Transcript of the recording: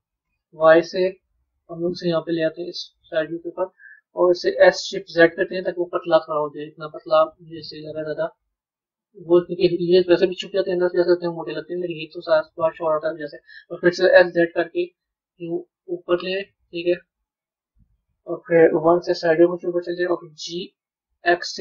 Y से हम लोग से यहाँ पे ले आते हैं इस साइड व्यू के ऊपर, और इसे S शिफ्ट Z करते हैं ताकि वो पतला खड़ा हो जाए। इतना पतला जैसे लगा था वो, क्योंकि ये वैसे भी छुप जाते हैं अंदर से, जैसे मोटे लगते हैं, लेकिन ये तो साथ शॉर्ट आता है जैसे। और फिर से S Z करके ऊपर ले, ठीक है, और फिर 1 से साइड में ऊपर चल जाए, और G X